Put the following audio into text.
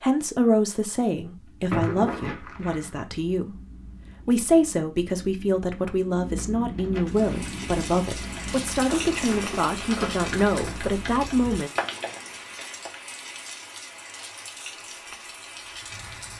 Hence arose the saying, "If I love you, what is that to you?" We say so because we feel that what we love is not in your will, but above it. What started the train of thought he did not know, but at that moment,